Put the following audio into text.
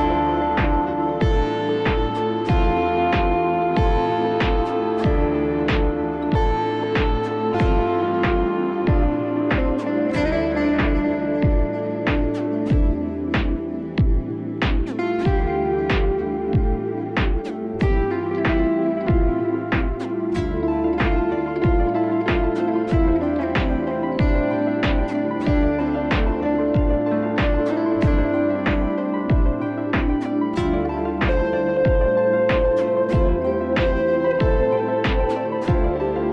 (no speech)